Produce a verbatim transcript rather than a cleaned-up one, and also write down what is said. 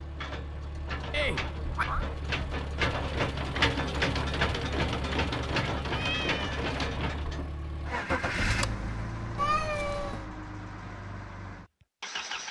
Hey!